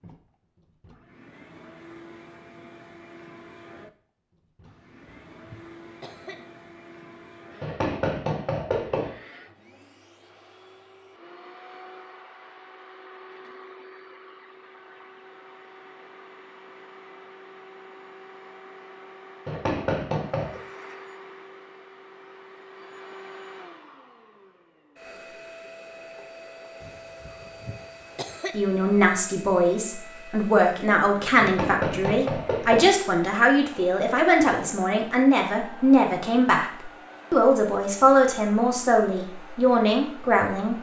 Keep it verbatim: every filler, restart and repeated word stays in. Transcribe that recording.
You and your nasty boys, and work in that old canning factory. I just wonder how you'd feel if I went out this morning and never, never came back. The older boys followed him more slowly, yawning, growling,